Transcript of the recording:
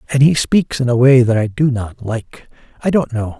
and he speaks in a way that I do not like. I don't know